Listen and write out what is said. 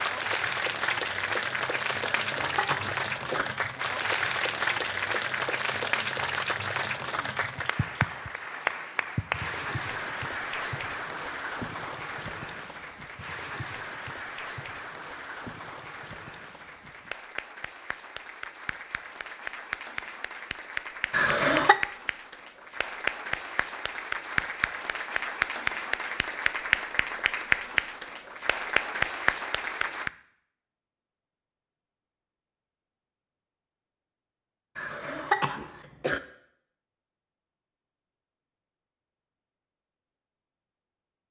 (no speech)